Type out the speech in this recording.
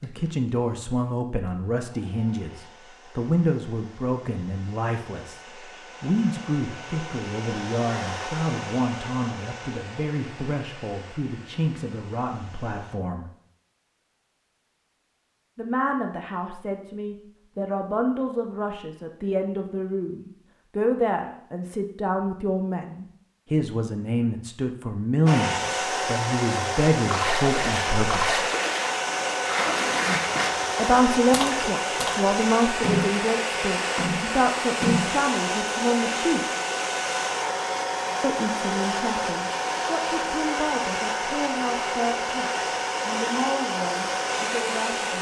The kitchen door swung open on rusty hinges. The windows were broken and lifeless. Weeds grew thickly over the yard and crowded wantonly up to the very threshold through the chinks of the rotten platform. The man of the house said to me, "There are bundles of rushes at the end of the room. Go there and sit down with your men." His was a name that stood for millions, but he was beggared of hope and purpose. About 11 o'clock, while the master was in great sport, he felt that these travellers had come on the cheek. Eating and chatting, what could come by but a tall house-bird cat, and the mole worm, a good raspberry.